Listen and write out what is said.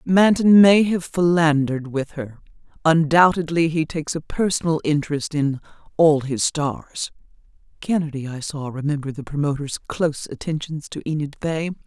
Manton may have philandered with her. Undoubtedly he takes a personal interest in all his stars. Kennedy, I saw, remembered the promoter's close attentions to Enid Fay.